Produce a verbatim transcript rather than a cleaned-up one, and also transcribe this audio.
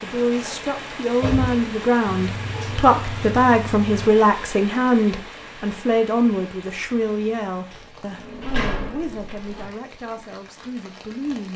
The boys struck the old man to the ground, plucked the bag from his relaxing hand, and fled onward with a shrill yell. Oh, whither can we direct ourselves through the gloom?